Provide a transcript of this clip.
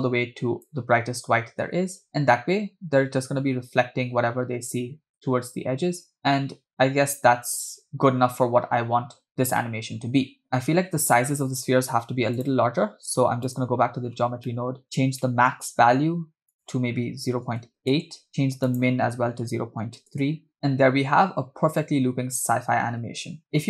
the way to the brightest white there is. And that way, they're just going to be reflecting whatever they see towards the edges. And I guess that's good enough for what I want this animation to be. I feel like the sizes of the spheres have to be a little larger. So I'm just going to go back to the geometry node, change the max value to maybe 0.8, change the min as well to 0.3. And there we have a perfectly looping sci-fi animation. If you